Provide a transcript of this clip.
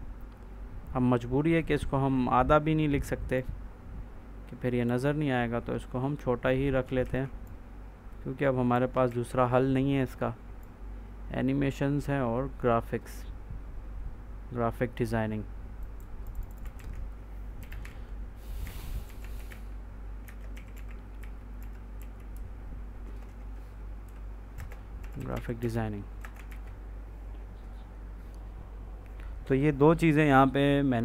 अब मजबूरी है कि इसको हम आधा भी नहीं लिख सकते कि फिर ये नज़र नहीं आएगा, तो इसको हम छोटा ही रख लेते हैं क्योंकि अब हमारे पास दूसरा हल नहीं है इसका। एनिमेशंस हैं और ग्राफिक डिज़ाइनिंग। तो ये 2 चीज़ें यहाँ पे मैंने